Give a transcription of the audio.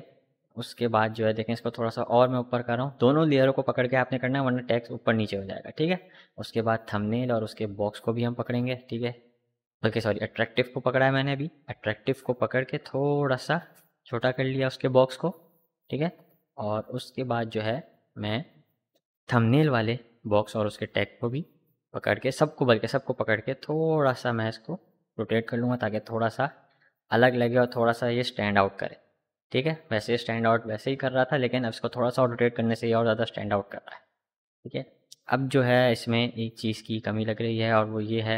उसके बाद जो है देखें इसको थोड़ा सा और मैं ऊपर कर रहा हूँ, दोनों लेयरों को पकड़ के आपने करना है वरना टेक्स्ट ऊपर नीचे हो जाएगा, ठीक है। उसके बाद थंबनेल और उसके बॉक्स को भी हम पकड़ेंगे, ठीक है। बल्कि सॉरी अट्रैक्टिव को पकड़ा है मैंने अभी, अट्रैक्टिव को पकड़ के थोड़ा सा छोटा कर लिया उसके बॉक्स को, ठीक है। और उसके बाद जो है मैं थंबनेल वाले बॉक्स और उसके टैग को भी पकड़ के सबको पकड़ के थोड़ा सा मैं इसको रोटेट कर लूँगा ताकि थोड़ा सा अलग लगे और थोड़ा सा ये स्टैंड आउट करे, ठीक है। वैसे स्टैंड आउट वैसे ही कर रहा था लेकिन अब इसको थोड़ा सा रोटेट करने से ये और ज़्यादा स्टैंड आउट कर रहा है, ठीक है। अब जो है इसमें एक चीज़ की कमी लग रही है और वो ये है